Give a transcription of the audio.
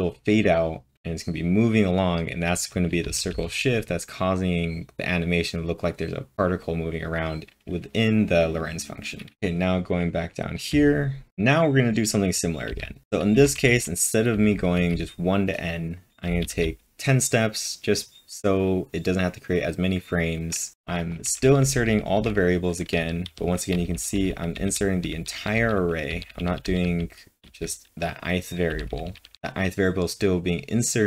will fade out and it's going to be moving along, and that's going to be the circle shift that's causing the animation to look like there's a particle moving around within the Lorentz function. Okay, now going back down here, now we're going to do something similar again. So in this case, instead of me going just 1 to n, I'm going to take 10 steps just so it doesn't have to create as many frames. I'm still inserting all the variables again, but once again, you can see I'm inserting the entire array. I'm not doing just that ith variable. That ith variable is still being inserted